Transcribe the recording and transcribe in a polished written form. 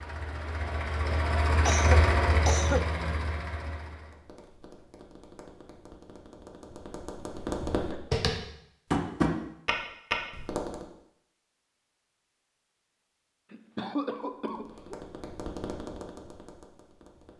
(no speech)